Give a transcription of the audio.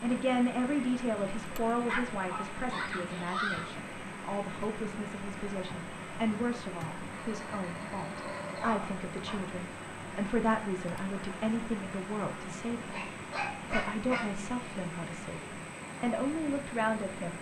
And again, every detail of his quarrel with his wife was present to his imagination, all the hopelessness of his position, and worst of all, his own fault. I think of the children, and for that reason I would do anything in the world to save them. But I don't myself know how to save them. And only looked round at him